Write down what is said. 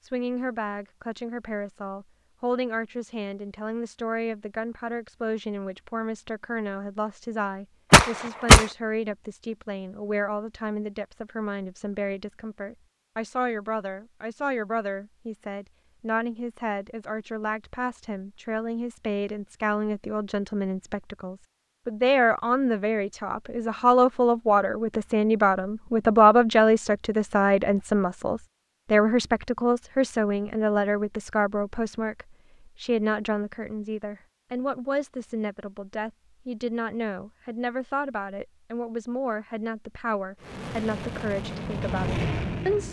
swinging her bag, clutching her parasol, holding Archer's hand and telling the story of the gunpowder explosion in which poor Mr. Curnow had lost his eye, Mrs. Flanders hurried up the steep lane, aware all the time in the depths of her mind of some buried discomfort. "I saw your brother, he said, nodding his head as Archer lagged past him, trailing his spade and scowling at the old gentleman in spectacles. "But there, on the very top, is a hollow full of water with a sandy bottom, with a blob of jelly stuck to the side and some mussels." There were her spectacles, her sewing, and a letter with the Scarborough postmark. She had not drawn the curtains either. And what was this inevitable death? He did not know, had never thought about it, and what was more, had not the power, had not the courage to think about it.